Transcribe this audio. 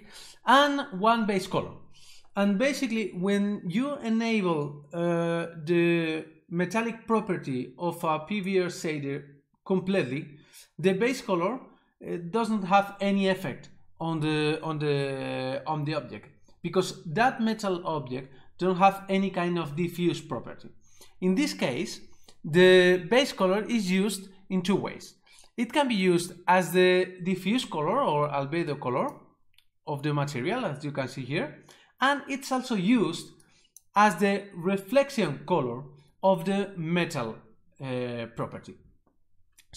and one base color. And basically, when you enable the metallic property of a PBR shader completely, the base color doesn't have any effect on the object, because that metal object don't have any kind of diffuse property. In this case, the base color is used in two ways. It can be used as the diffuse color or albedo color of the material, as you can see here, and it's also used as the reflection color of the metal property.